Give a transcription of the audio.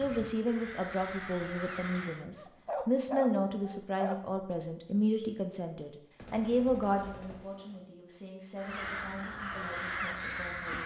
Receiving this abrupt proposal with uneasiness, Miss Milner, to the surprise of all present, immediately consented, and gave her guardian an opportunity of saying several of the kindest and politest notes upon her